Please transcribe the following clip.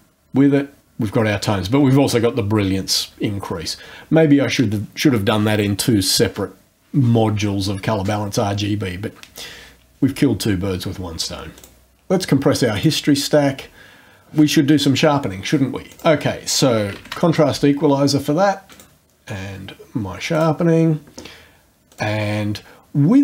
with it. We've got our tones, but we've also got the brilliance increase. Maybe I should have done that in 2 separate modules of color balance RGB, but we've killed 2 birds with 1 stone. Let's compress our history stack. We should do some sharpening, shouldn't we? Okay, so contrast equalizer for that, and my sharpening, and with